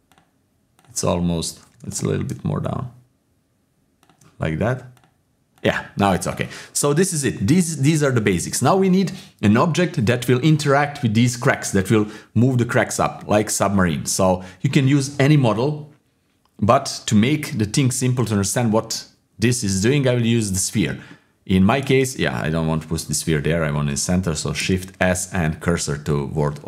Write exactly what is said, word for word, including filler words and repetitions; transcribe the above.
It's almost, it's a little bit more down. Like that. Yeah, now it's okay. So this is it. These, these are the basics. Now we need an object that will interact with these cracks, that will move the cracks up, like submarine. So you can use any model, but to make the thing simple to understand what this is doing, I will use the sphere. In my case, yeah, I don't want to put the sphere there. I want it in the center, so Shift S and cursor toward